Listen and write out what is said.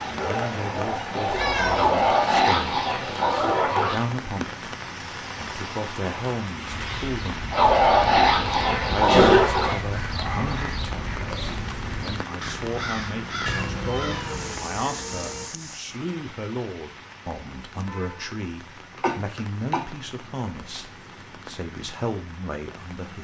Then they both pushed the stone down upon them, took off their helms and pulled them, held each other 100 times. When I saw her making such gold, I asked her who slew her lord, and under a tree, lacking no piece of harness, save his helm lay under his.